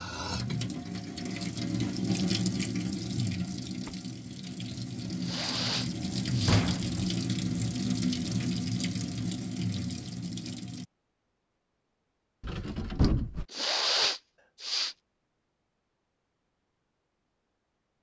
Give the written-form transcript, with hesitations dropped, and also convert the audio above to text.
(no speech)